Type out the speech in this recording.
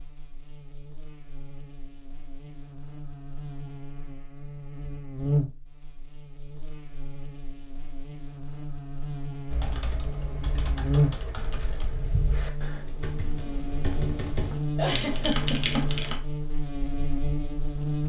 (no speech)